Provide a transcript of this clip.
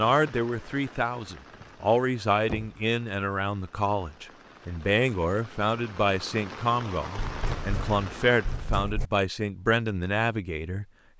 Bernard, there were 3,000, all residing in and around the college. In Bangor, founded by St. Comgall, and Clonfert, founded by St. Brendan the Navigator.